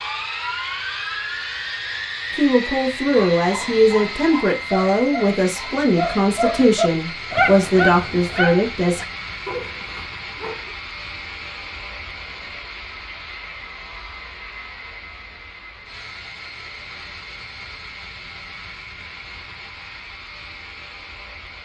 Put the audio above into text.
He will pull through, as he is a temperate fellow with a splendid constitution, was the doctor's verdict as